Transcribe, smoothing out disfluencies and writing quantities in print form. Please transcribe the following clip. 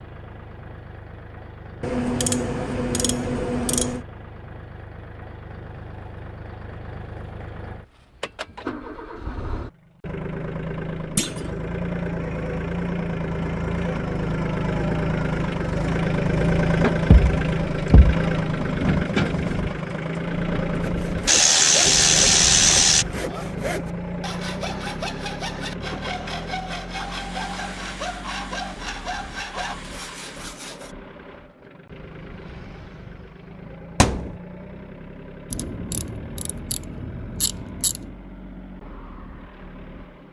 (no speech)